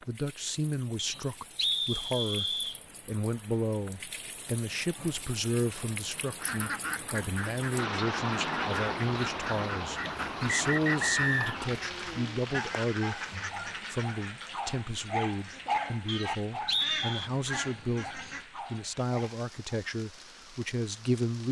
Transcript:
The Dutch seaman was struck with horror and went below, and the ship was preserved from destruction by the manly exertions of our English tars, whose souls seemed to catch redoubled ardor from the tempest's rage, and beautiful, and the houses are built in a style of architecture which has given